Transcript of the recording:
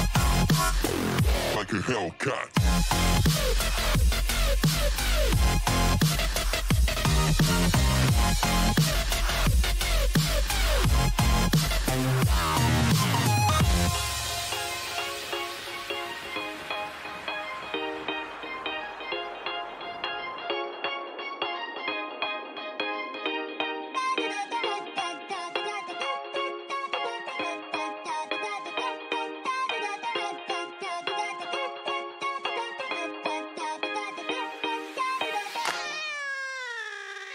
like a Hellcat.